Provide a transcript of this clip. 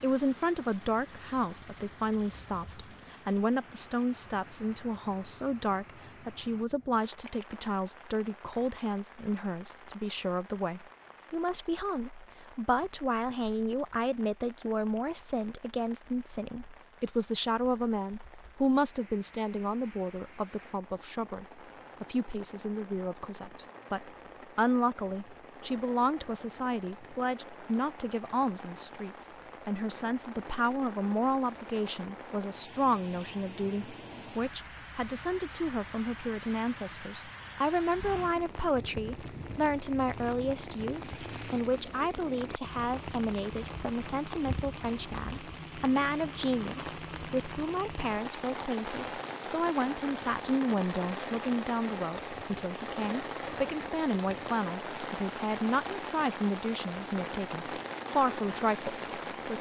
It was in front of a dark house that they finally stopped, and went up the stone steps into a hall so dark that she was obliged to take the child's dirty cold hands in hers to be sure of the way. "You must be hung, but while hanging you I admit that you are more sinned against than sinning." It was the shadow of a man, who must have been standing on the border of the clump of shrubbery, a few paces in the rear of Cosette. But, unluckily, she belonged to a society pledged not to give alms in the streets, and her sense of the power of a moral obligation was a strong notion of duty, which had descended to her from her Puritan ancestors. I remember a line of poetry, learnt in my earliest youth, and which I believe to have emanated from a sentimental Frenchman, a man of genius, with whom my parents were acquainted. So I went and sat in the window, looking down the road, until he came, spick and span in white flannels, with his head not yet dried from the douching he had taken. "Far from trifles,"